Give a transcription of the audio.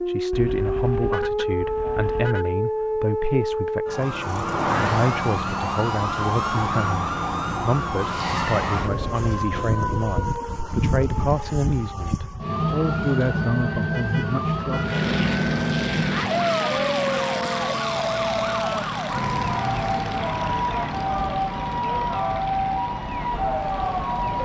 She stood in a humble attitude, and Emmeline, though pierced with vexation, had no choice but to hold out a welcoming hand. Mumford, despite his most uneasy frame of mind, betrayed a passing amusement. All through their summer bottom with much trouble.